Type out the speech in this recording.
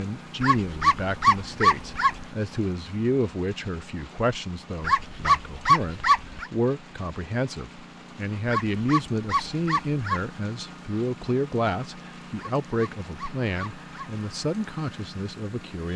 genially back from the States, as to his view of which her few questions, though not coherent, were comprehensive, and he had the amusement of seeing in her, as through a clear glass, the outbreak of a plan and the sudden consciousness of a curiosity.